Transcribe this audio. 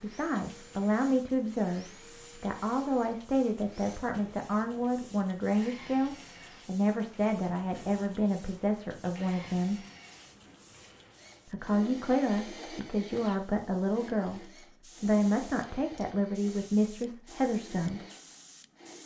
Besides, allow me to observe that although I stated that the apartments at Arnwood were on a grander scale, I never said that I had ever been a possessor of one of them. I call you Clara because you are but a little girl, but I must not take that liberty with Mistress Heatherstone.